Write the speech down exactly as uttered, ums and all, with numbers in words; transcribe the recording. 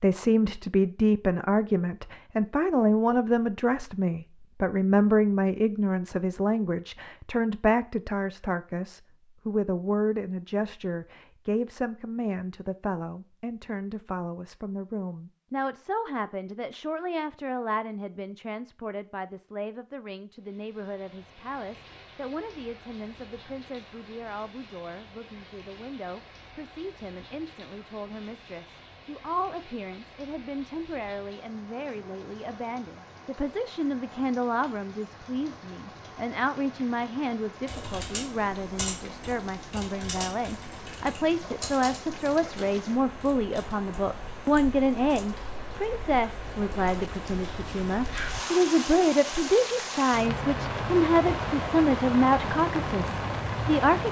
They seemed to be deep in argument, and finally one of them addressed me, but remembering my ignorance of his language, turned back to Aristarchus, who with a word and a gesture gave some command to the fellow, and turned to follow us from the room. Now it so happened that shortly after Aladdin had been transported by the slave of the ring to the neighbourhood of his palace, that one of the attendants of the Princess Buddir al Buddoor, looking through the window, perceived him and instantly told her mistress. To all appearance it had been temporarily and very lately abandoned. The position of the candelabrum displeased me, and outreaching my hand with difficulty, rather than disturb my slumbering valet, I placed it so as to throw its rays more fully upon the book. "One get an egg, Princess," replied the pretended Putuma. "It is a bird of prodigious size, which inhabits the summit of Mount Caucasus. The architect